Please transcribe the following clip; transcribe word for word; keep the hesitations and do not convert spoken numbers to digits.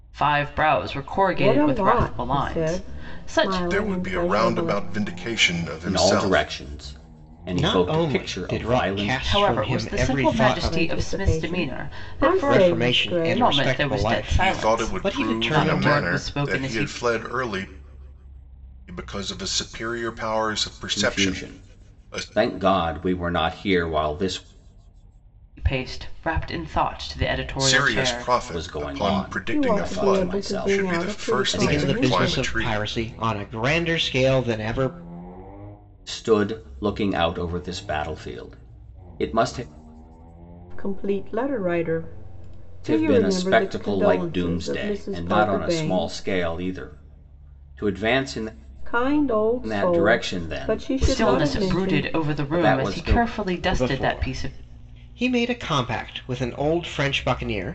Five brows were corrugated with wrathful lines. Such there would be a roundabout vindication of himself. In all directions. And he spoke a picture of violence. However, it was the simple majesty of Smith's demeanor that for a moment there was dead silence. He thought it would prove in a manner that he had fled early because of his superior powers of perception. Thank God we were not here while this paced, wrapped in thought, to the editorial Serious chair. Prophet was going upon on. Predicting a flood myself should be the first thing to the business of piracy on a grander scale than ever. Stood looking out over this battlefield. It must have complete letter writer. To have been a spectacle like Doomsday, and not on a small scale either. To advance in kind old in that soul, direction then. But she stillness brooded over the room as he carefully dusted before. that piece of... He made a compact with an old French buccaneer